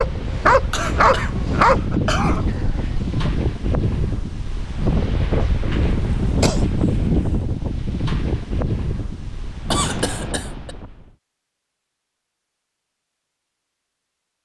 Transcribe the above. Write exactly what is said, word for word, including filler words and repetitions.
(no speech)